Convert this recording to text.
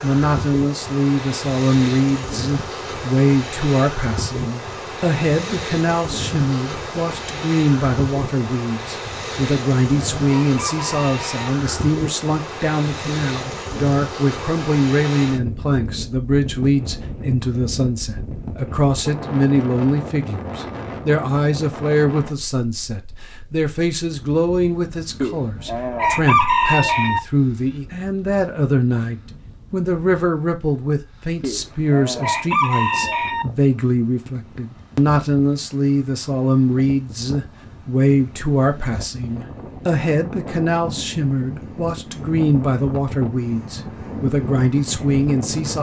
Monotonously the solemn reeds waved to our passing. Ahead the canals shimmered, washed green by the water weeds. With a grindy swing and seesaw sound, the steamer slunk down the canal. Dark with crumbling railing and planks, the bridge leads into the sunset. Across it, many lonely figures, their eyes aflare with the sunset, their faces glowing with its colors, tramp past me through the... And that other night, when the river rippled with faint spears of streetlights, vaguely reflected. Monotonously the solemn reeds waved to our passing. Ahead the canals shimmered, washed green by the water weeds. With a grindy swing and seesaw